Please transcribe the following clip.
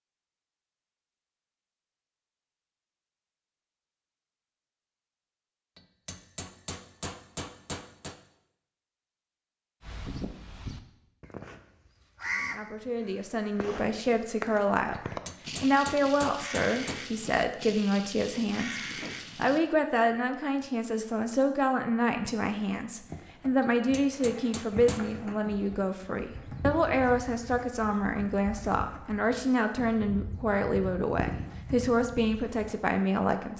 opportunity of sending you by ship to Carlisle. And now farewell, sir, he said, giving Lucius hands. I regret that an unkind chance has thrown so gallant a knight into my hands, and that my duty to the king forbids me from letting you go free. Several arrows had struck his armor and glanced off, and Archie now turned and quietly rode away, his horse being protected by a man like himself.